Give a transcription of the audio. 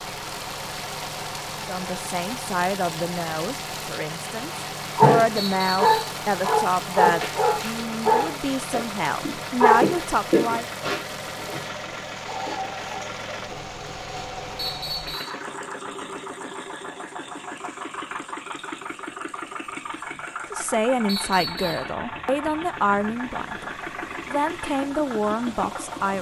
From the same side of the nose, for instance, or the mouth at the top, that would be some help. Now you're talking like... Say an inside girdle, laid on the arming blanket. Then came the warm box iron.